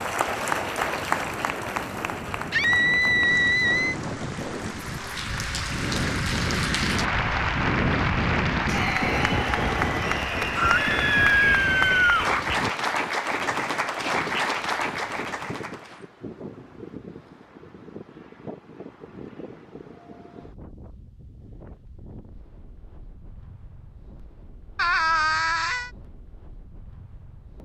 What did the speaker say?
(no speech)